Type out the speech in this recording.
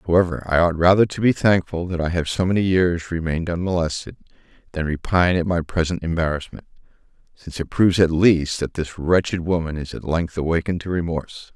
However, I ought rather to be thankful that I have so many years remained unmolested than repine at my present embarrassment, since it proves at least that this wretched woman is at length awakened to remorse.